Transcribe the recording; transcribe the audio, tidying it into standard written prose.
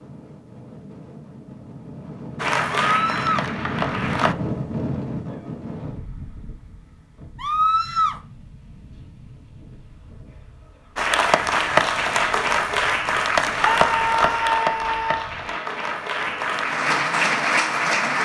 (no speech)